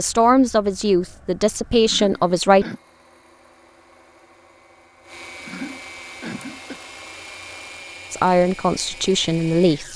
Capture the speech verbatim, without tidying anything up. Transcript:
the storms of his youth, the dissipation of his right. Iron Constitution in the Leith.